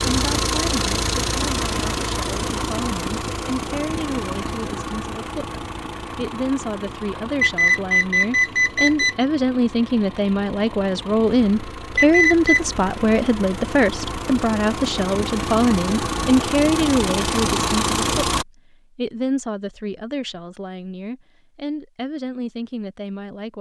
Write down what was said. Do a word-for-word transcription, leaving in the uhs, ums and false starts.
and about five minutes was held by Articello to follow him and carried it away to a distance of a cloak. It then saw the three other shells lying near, and, evidently thinking that they might likewise roll in, carried them to the spot where it had laid the first, and brought out the shell which had fallen in, and carried it away to a distance of a cloak. It then saw the three other shells lying near, and, evidently thinking that they might likewise